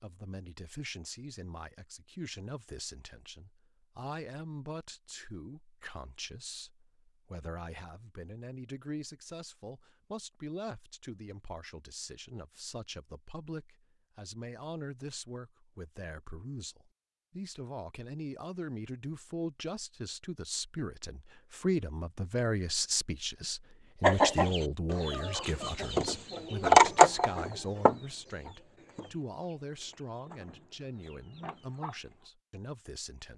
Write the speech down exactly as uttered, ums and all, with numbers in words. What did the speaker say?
of the many deficiencies in my execution of this intention, I am but too conscious. Whether I have been in any degree successful must be left to the impartial decision of such of the public as may honor this work with their perusal. Least of all can any other meter do full justice to the spirit and freedom of the various speeches in which the old warriors give utterance, without disguise or restraint, to all their strong and genuine emotions. And of this intent